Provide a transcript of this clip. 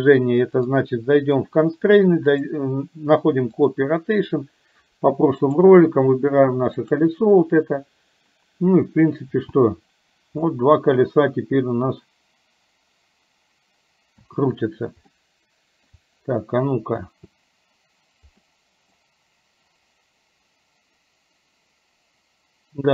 Это значит, зайдем в constraint, находим copy rotation. По прошлым роликам выбираем наше колесо вот это. Ну и в принципе что? Вот два колеса теперь у нас крутятся. Так, а ну-ка.